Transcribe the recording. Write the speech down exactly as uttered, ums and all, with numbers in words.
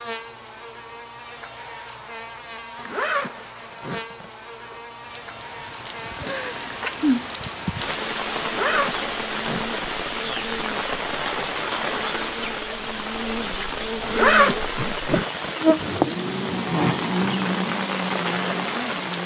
(no speech)